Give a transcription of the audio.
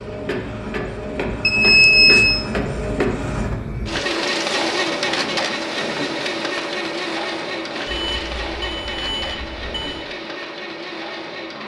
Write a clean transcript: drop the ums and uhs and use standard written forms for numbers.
(no speech)